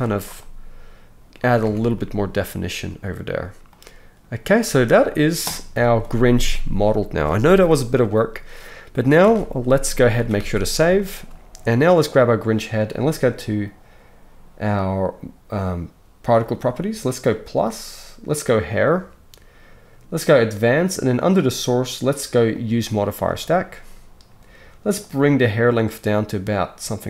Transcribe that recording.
kind of add a little bit more definition over there. Okay, so that is our Grinch modeled now. I know that was a bit of work, but now let's go ahead and make sure to save. And now let's grab our Grinch head and let's go to our particle properties. Let's go plus, let's go hair, let's go advanced, and then under the source, let's go use modifier stack. Let's bring the hair length down to about something